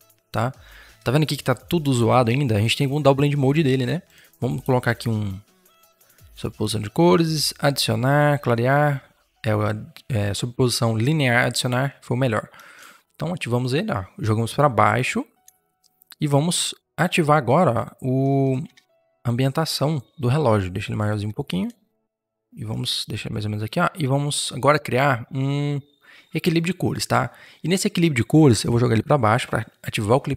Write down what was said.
tá? Tá vendo aqui que tá tudo zoado ainda? A gente tem que mudar o blend mode dele, né? Vamos colocar aqui sobreposição de cores, adicionar, clarear, sobreposição linear, adicionar, foi o melhor. Então ativamos ele, ó, jogamos para baixo e vamos ativar agora a ambientação do relógio. Deixa ele maiorzinho um pouquinho e vamos deixar mais ou menos aqui, ó, e vamos agora criar um equilíbrio de cores, tá? E nesse equilíbrio de cores eu vou jogar ele para baixo para ativar o